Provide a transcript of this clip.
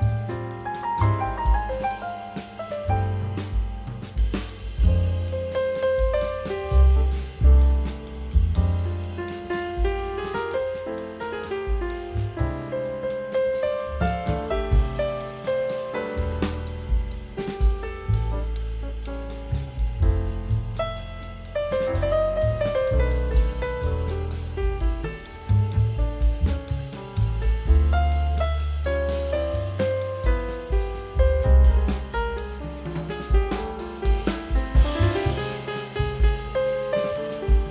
(no speech)